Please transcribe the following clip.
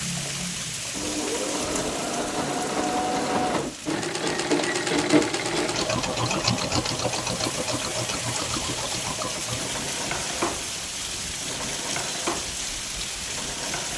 (no speech)